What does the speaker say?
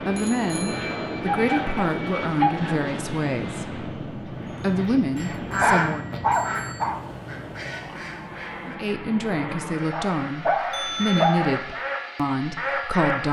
Of the men, the greater part were earned in various ways. Of the women, some ate and drank as they looked on. Many knitted, called